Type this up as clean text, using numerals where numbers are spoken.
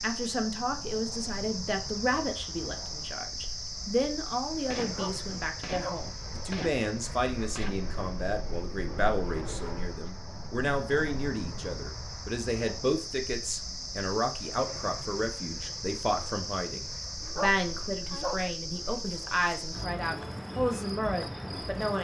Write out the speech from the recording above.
After some talk, it was decided that the rabbit should be left in charge. Then all the other beasts went back to their home. The two bands, fighting this Indian combat while the great battle raged so near them, were now very near to each other, but as they had both thickets and a rocky outcrop for refuge, they fought from hiding. Bang cleared his brain, and he opened his eyes and cried out, "Oh, Zamurrah," but no one